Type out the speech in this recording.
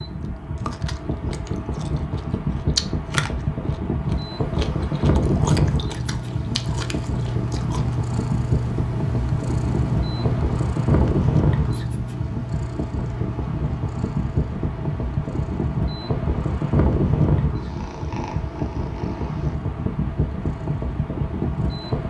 (no speech)